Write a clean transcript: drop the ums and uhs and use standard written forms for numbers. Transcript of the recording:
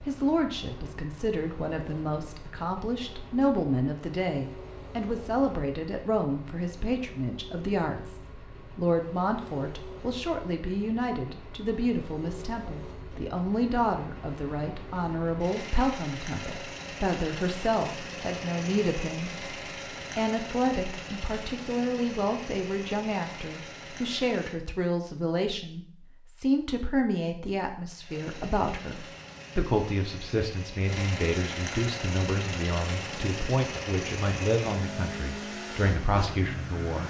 His lordship was considered one of the most accomplished noblemen of the day, and was celebrated at Rome for his patronage of the arts. Lord Montfort will shortly be united to the beautiful Miss Temple, the only daughter of the Right Honourable Pelham Temple. Feather herself had no need of him, an athletic and particularly well favoured young actor, who shared her thrills of elation, seemed to permeate the atmosphere about her. The difficulty of subsistence made the invaders reduce the numbers of the army to a point at which it might live on the country during the prosecution of the war.